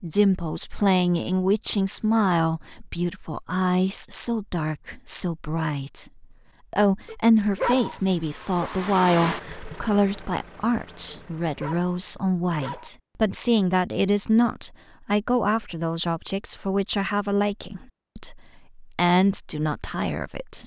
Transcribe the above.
Dimples playing in witching smile, beautiful eyes, so dark, so bright. Oh, and her face may be thought the while coloured by art, red rose on white. But seeing that it is not, I go after those objects for which I have a liking, and do not tire of it.